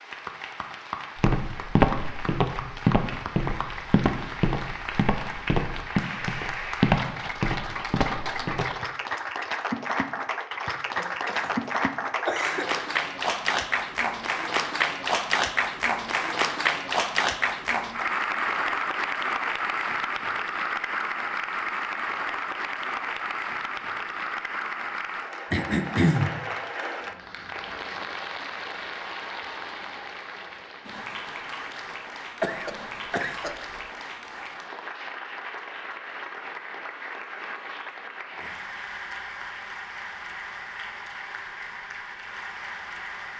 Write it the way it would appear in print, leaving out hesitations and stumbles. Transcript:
(no speech)